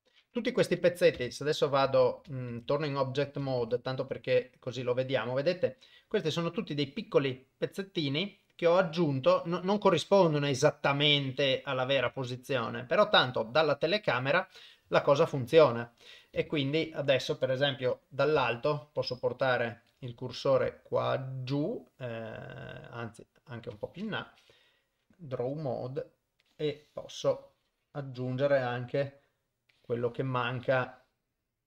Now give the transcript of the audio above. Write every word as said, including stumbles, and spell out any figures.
Tutti questi pezzetti, se adesso vado, mh, torno in object mode, tanto perché così lo vediamo, vedete? Questi sono tutti dei piccoli pezzettini che ho aggiunto, no, non corrispondono esattamente alla vera posizione, però tanto dalla telecamera la cosa funziona. E quindi adesso, per esempio, dall'alto posso portare il cursore qua giù, eh, anzi anche un po' più in là, draw mode, e posso aggiungere anche quello che manca